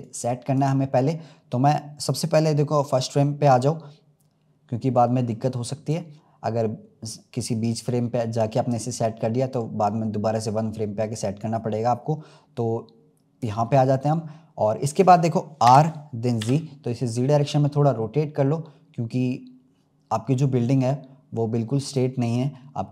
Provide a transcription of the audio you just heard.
Set करना है हमें पहले। तो मैं सबसे पहले देखो फर्स्ट फ्रेम पे आ जाओ, क्योंकि बाद में दिक्कत हो सकती है। अगर किसी बीच फ्रेम पे जाके आपने इसे सेट कर दिया तो बाद में दोबारा से 1 फ्रेम पे आके सेट करना पड़ेगा आपको। तो यहाँ पे आ जाते हैं हम, और इसके बाद देखो R देन Z, तो इसे Z डायरेक्शन में थोड़ा रोटेट कर लो, क्योंकि आपकी जो बिल्डिंग है वो बिल्कुल स्ट्रेट नहीं है, आप